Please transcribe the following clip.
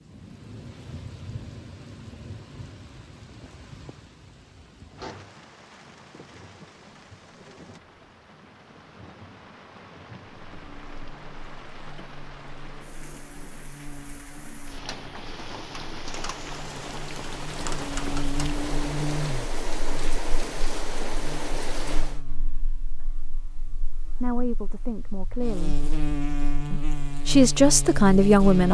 Now able to think more clearly. She is just the kind of young woman